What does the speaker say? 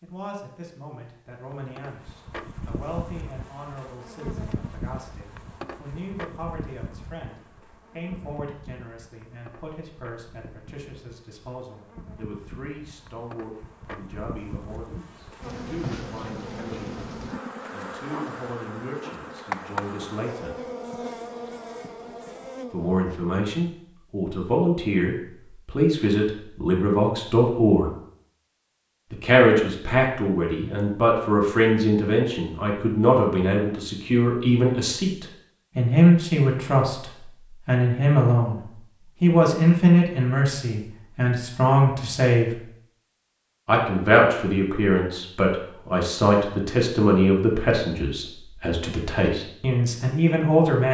It was at this moment that Romanianus, a wealthy and honourable citizen of Tagaste, who knew the poverty of his friend, came forward generously and put his purse at Patricius's disposal. There were 3 stalwart Punjabi Mahomedans and 2 refined Chinese and 2 Mohammedan merchants who joined us later. For more information or to volunteer, please visit LibriVox.org. The carriage was packed already, and but for a friend's intervention I could not have been able to secure even a seat. In him she would trust, and in him alone. He was infinite in mercy and strong to save. I can vouch for the appearance, but I cite the testimony of the passengers as to the taste. And even older men